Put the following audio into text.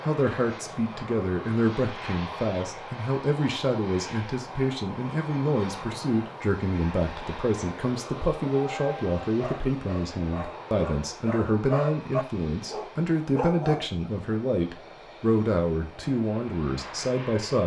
how their hearts beat together and their breath came fast, and how every shadow was anticipation and every noise pursuit. Jerking them back to the present comes the puffy little shop walker with a paper in his hand. Silence, under her benign influence, under the benediction of her light, rode our two wanderers side by side.